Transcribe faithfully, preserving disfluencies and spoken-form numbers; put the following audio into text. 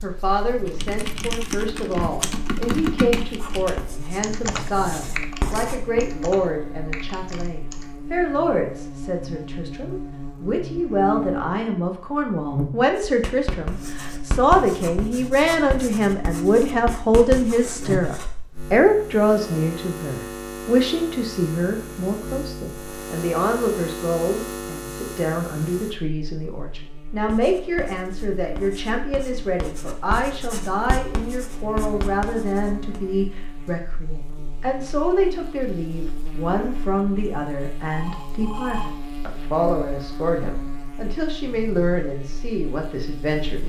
Her father was sent for first of all, and he came to court in handsome style, like a great lord and a chapelain. Fair lords, said Sir Tristram, wit ye well that I am of Cornwall. When Sir Tristram saw the king, he ran unto him and would have holden his stirrup. Eric draws near to her, wishing to see her more closely, and the onlookers go and sit down under the trees in the orchard. Now make your answer that your champion is ready, for I shall die in your quarrel rather than to be recreated. And so they took their leave, one from the other, and departed. Follow and escort him, until she may learn and see what this adventure